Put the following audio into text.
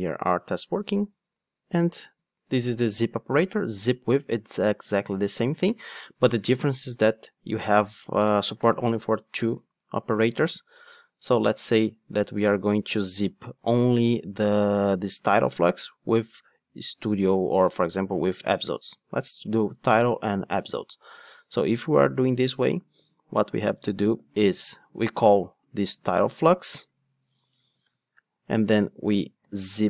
Here our test working, and this is the zip operator. Zip with, it's exactly the same thing, but the difference is that you have support only for 2 operators. So let's say that we are going to zip only this title flux with Studio, or for example with episodes. Let's do title and episodes. So if we are doing this way, what we have to do is we call this title flux, and then we zip